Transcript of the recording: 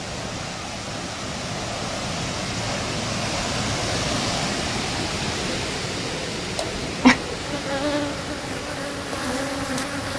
(no speech)